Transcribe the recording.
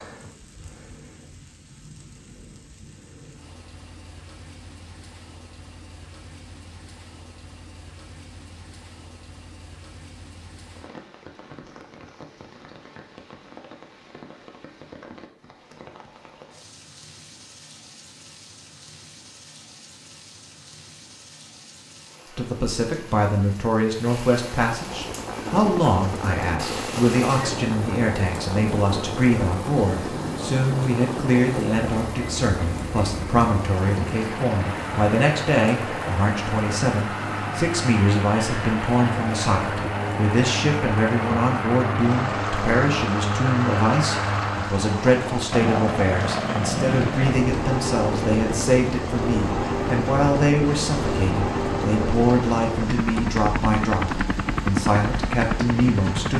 To the Pacific by the notorious Northwest Passage? How long, I asked, will the oxygen in the air tanks enable us to breathe on board? Soon we had cleared the Antarctic Circle, plus the promontory of Cape Horn. By the next day, March 27th, 6 meters of ice had been torn from the socket. With this ship and everyone on board doomed to perish in this tomb of ice, it was a dreadful state of affairs. Instead of breathing it themselves, they had saved it for me, and while they were suffocating, they poured life into me drop by drop. And silent Captain Nemo stood